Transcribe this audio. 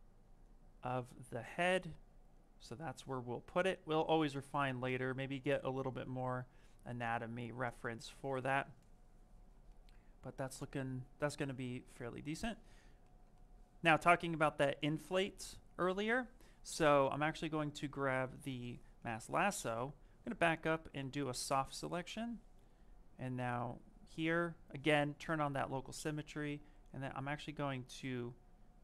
of the head. So that's where we'll put it. We'll always refine later, maybe get a little bit more anatomy reference for that. But that's going to be fairly decent. Now, talking about that inflate earlier, so I'm actually going to grab the mass lasso. I'm going to back up and do a soft selection. And now here, again, turn on that local symmetry. And then I'm actually going to